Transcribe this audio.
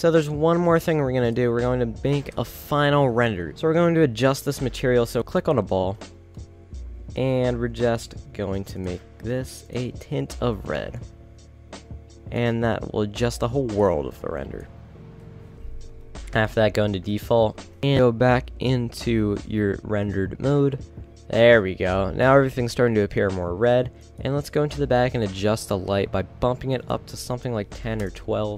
So there's one more thing we're going to do. We're going to make a final render. So we're going to adjust this material. So click on a ball. And we're just going to make this a tint of red. And that will adjust the whole world of the render. After that, go into default and go back into your rendered mode. There we go. Now everything's starting to appear more red. And let's go into the back and adjust the light by bumping it up to something like 10 or 12.